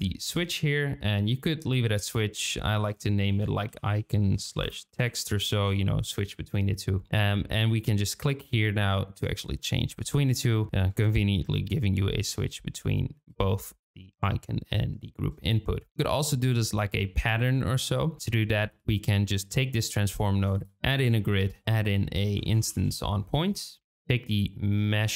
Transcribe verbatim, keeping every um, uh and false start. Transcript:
the switch here, and you could leave it at switch. I like to name it like icon slash text or so, you know, switch between the two. Um, and we can just click here now to actually change between the two, uh, conveniently giving you a switch between both the icon and the group input. We could also do this like a pattern or so. To do that, we can just take this transform node, add in a grid, add in a instance on points, take the mesh